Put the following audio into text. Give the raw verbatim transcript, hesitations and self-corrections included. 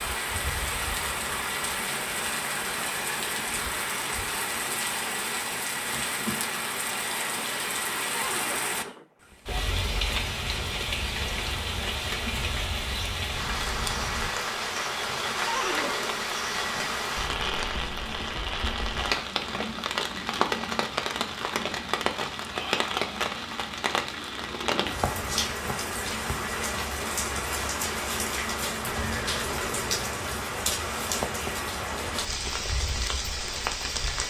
(no speech)